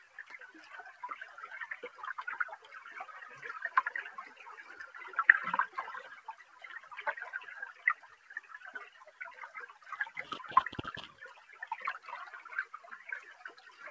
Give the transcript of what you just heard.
(no speech)